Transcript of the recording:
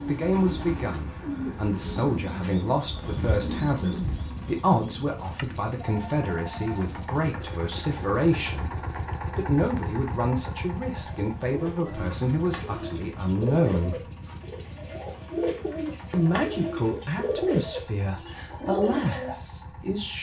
The game was begun, and the soldier having lost the first hazard, the odds were offered by the Confederacy with great vociferation, but nobody would run such a risk in favor of a person who was utterly unknown. The magical atmosphere, alas, is